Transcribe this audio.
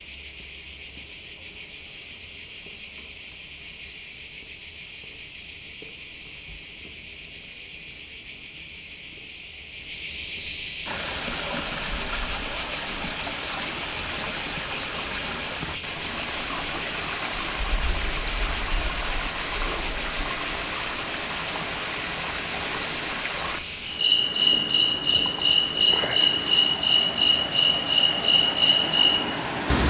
(no speech)